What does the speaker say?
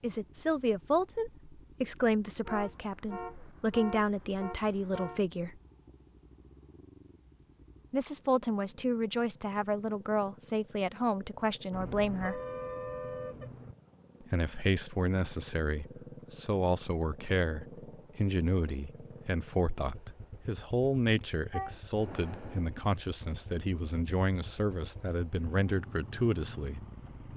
"Is it Sylvia Fulton?" exclaimed the surprised captain, looking down at the untidy little figure. Mrs. Fulton was too rejoiced to have her little girl safely at home to question or blame her. And if haste were necessary, so also were care, ingenuity, and forethought. His whole nature exulted in the consciousness that he was enjoying a service that had been rendered gratuitously.